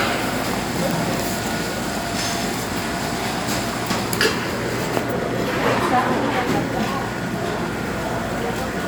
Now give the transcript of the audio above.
(no speech)